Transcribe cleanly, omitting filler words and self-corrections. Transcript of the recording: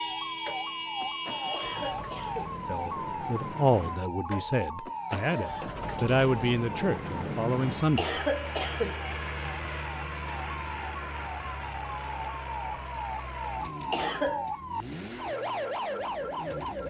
With all that would be said, I added that I would be in the church on the following Sunday.